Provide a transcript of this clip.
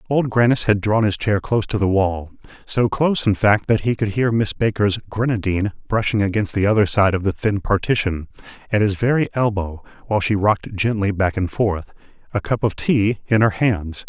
Old Grannis had drawn his chair close to the wall, so close, in fact, that he could hear Miss Baker's grenadine brushing against the other side of the thin partition, at his very elbow, while she rocked gently back and forth, a cup of tea in her hands.